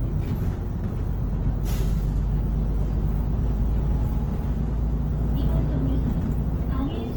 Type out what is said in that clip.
(no speech)